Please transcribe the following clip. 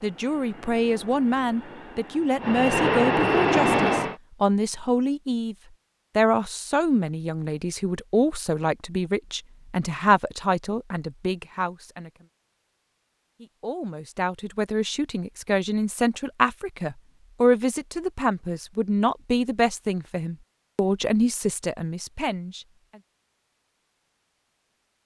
The jury pray as one man that you let mercy go before justice on this holy eve. There are so many young ladies who would also like to be rich and to have a title and a big house and a... He almost doubted whether a shooting excursion in Central Africa or a visit to the Pampas would not be the best thing for him. George and his sister and Miss Penge